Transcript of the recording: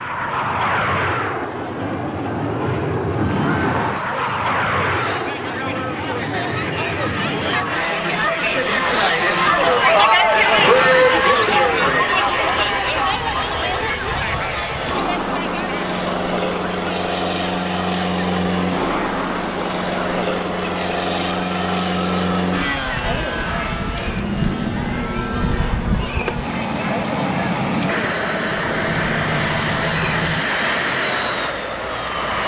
(no speech)